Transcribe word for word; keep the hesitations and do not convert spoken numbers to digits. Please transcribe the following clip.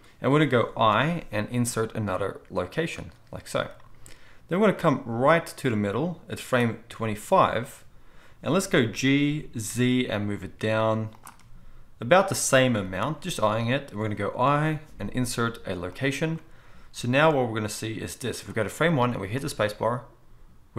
And we're going to go I and insert another location, like so. Then we're going to come right to the middle at frame twenty-five, and let's go G, Z, and move it down about the same amount, just eyeing it. We're going to go I and insert a location. So now what we're going to see is this. If we go to frame one and we hit the spacebar,